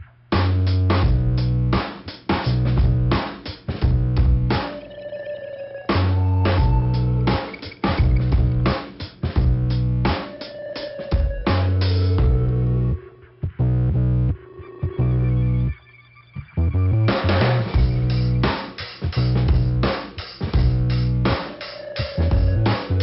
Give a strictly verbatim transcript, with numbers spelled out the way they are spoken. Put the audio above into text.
(no speech)